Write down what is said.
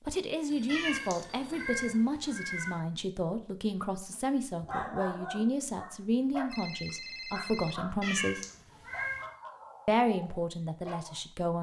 But it is Eugenia's fault every bit as much as it is mine, she thought, looking across the semicircle where Eugenia sat serenely unconscious of forgotten promises. Very important that the letter should go